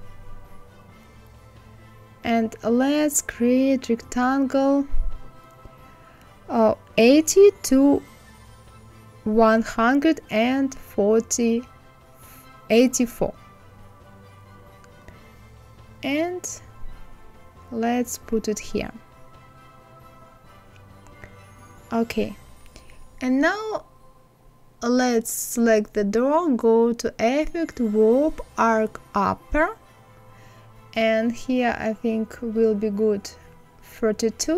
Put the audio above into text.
And let's create rectangle 80 to 184. And let's put it here. Okay, and now let's select the draw, go to Effect, Warp, Arc Upper, and here I think will be good 32.